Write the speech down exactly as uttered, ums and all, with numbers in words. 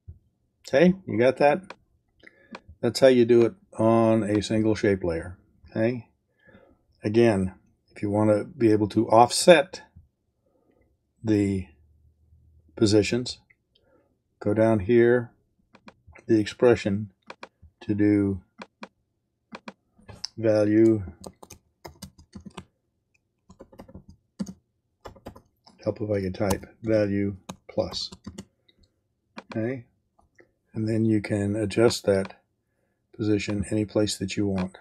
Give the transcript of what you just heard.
Okay, you got that? That's how you do it on a single shape layer. Okay. Again, if you want to be able to offset the positions, go down here, the expression to do value help if I can type value plus. Okay, and then you can adjust that position any place that you want.